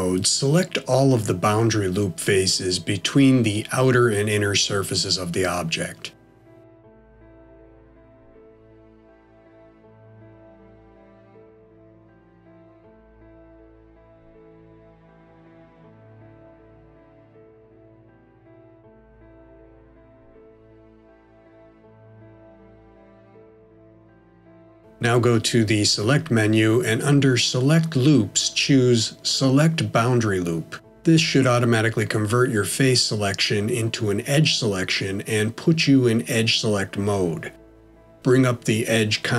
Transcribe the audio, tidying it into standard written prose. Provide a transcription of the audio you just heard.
select all of the boundary loop faces between the outer and inner surfaces of the object. Now go to the Select menu and under Select Loops, choose Select Boundary Loop. This should automatically convert your face selection into an edge selection and put you in edge select mode. Bring up the edge